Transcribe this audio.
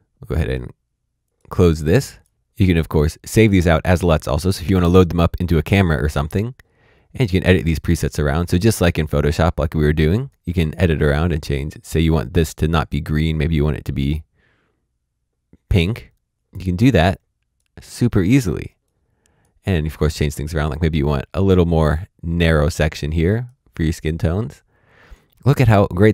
We'll go ahead and close this. You can, of course, save these out as LUTs also. So if you want to load them up into a camera or something, and you can edit these presets around. So just like in Photoshop, like we were doing, you can edit around and change. Say you want this to not be green. Maybe you want it to be pink. You can do that super easily. And of course, change things around. Like maybe you want a little more narrow section here for your skin tones. Look at how great